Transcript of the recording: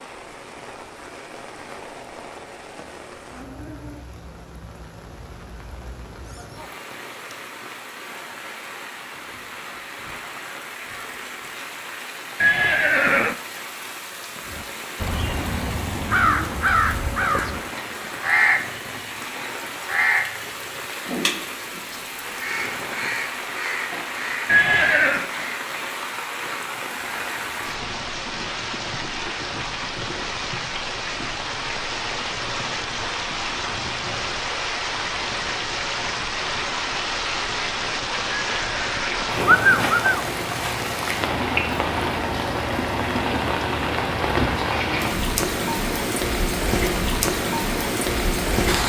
(no speech)